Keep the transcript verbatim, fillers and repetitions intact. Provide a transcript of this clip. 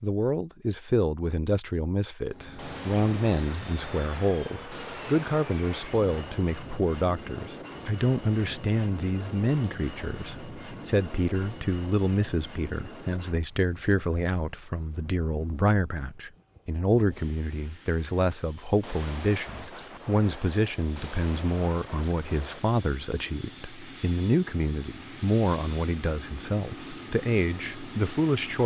The world is filled with industrial misfits, round men in square holes, good carpenters spoiled to make poor doctors. "I don't understand these men creatures," said Peter to little Missus Peter as they stared fearfully out from the dear old briar patch. In an older community, there is less of hopeful ambition. One's position depends more on what his fathers achieved. In the new community, more on what he does himself. To age, the foolish choice